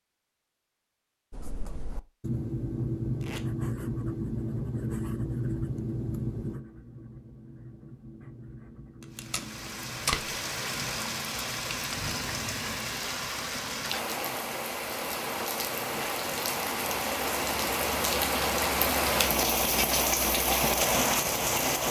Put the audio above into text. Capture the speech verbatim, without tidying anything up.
(no speech)